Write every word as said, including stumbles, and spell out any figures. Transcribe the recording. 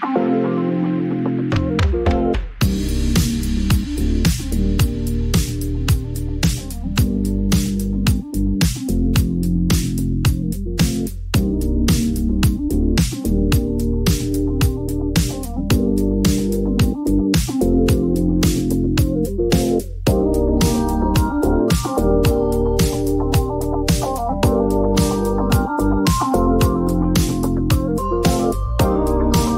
(no speech)